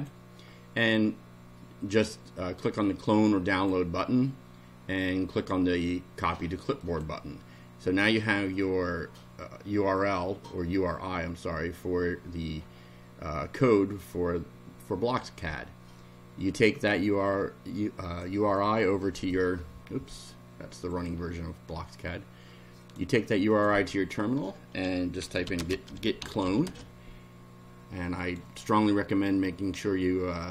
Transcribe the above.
and just click on the clone or download button and click on the copy to clipboard button. So now you have your URL or URI, I'm sorry, for the code for BlocksCAD. You take that URI over to your, oops, that's the running version of BlocksCAD. You take that URI to your terminal and just type in git clone. And I strongly recommend making sure you